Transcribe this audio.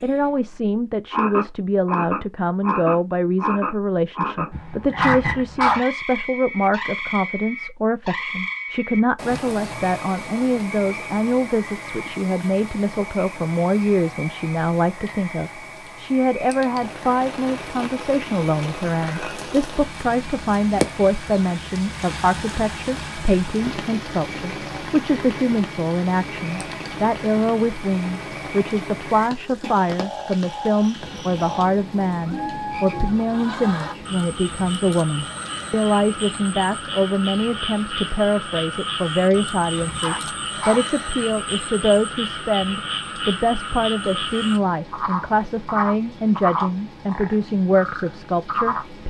It had always seemed that she was to be allowed to come and go by reason of her relationship, but that she was to receive no special mark of confidence or affection. She could not recollect that on any of those annual visits which she had made to Mistletoe for more years than she now liked to think of, she had ever had 5 minutes conversation alone with her aunt. This book tries to find that fourth dimension of architecture, painting, and sculpture, which is the human soul in action, that arrow with wings, which is the flash of fire from the film or the heart of man, or Pygmalion's image when it becomes a woman. There lies looking back over many attempts to paraphrase it for various audiences, but its appeal is to those who spend the best part of their student life in classifying and judging and producing works of sculpture,